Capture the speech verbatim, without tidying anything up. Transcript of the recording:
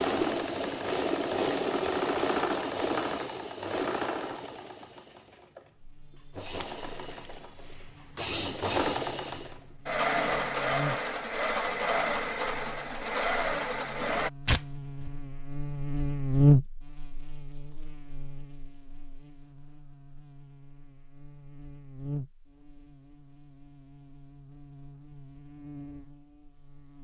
(no speech)